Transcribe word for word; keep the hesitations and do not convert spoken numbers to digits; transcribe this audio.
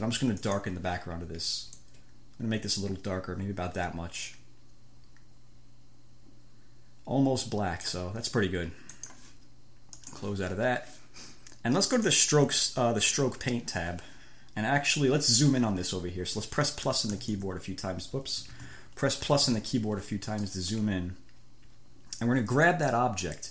I'm just going to darken the background of this. I'm going to make this a little darker, maybe about that much. Almost black, so that's pretty good. Close out of that. And let's go to the strokes, uh, the stroke paint tab. And actually, let's zoom in on this over here. So let's press plus in the keyboard a few times. Whoops. Press plus in the keyboard a few times to zoom in. And we're going to grab that object.